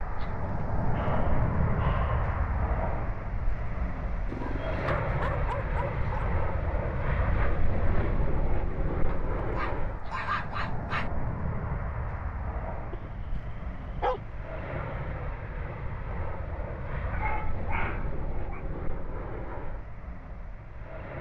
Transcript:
(no speech)